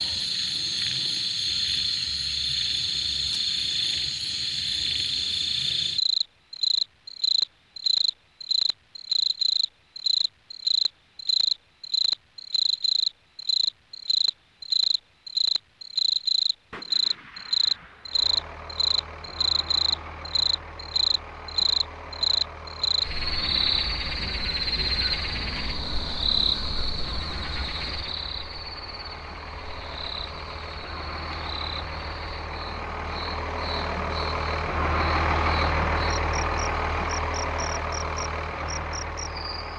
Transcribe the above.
(no speech)